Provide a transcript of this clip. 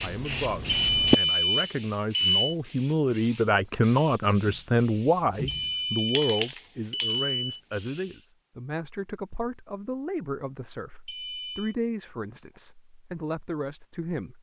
I am a bug, and I recognize in all humility that I cannot understand why the world is arranged as it is. The master took a part of the labor of the serf, 3 days for instance, and left the rest to him.